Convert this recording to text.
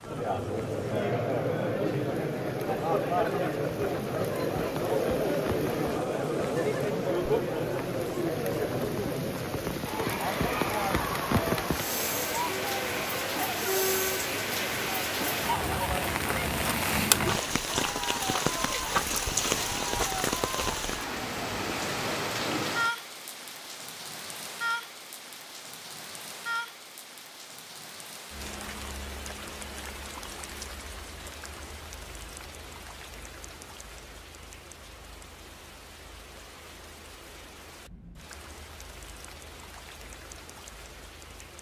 (no speech)